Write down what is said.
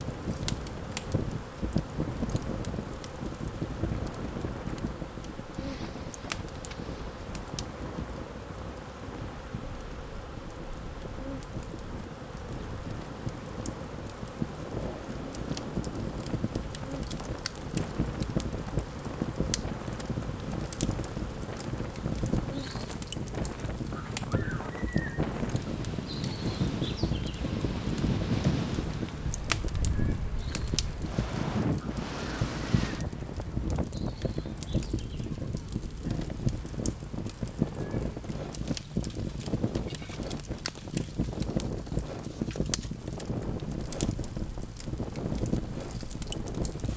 (no speech)